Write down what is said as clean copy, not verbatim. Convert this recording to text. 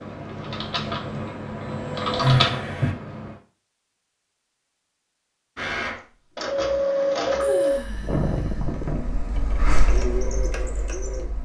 (no speech)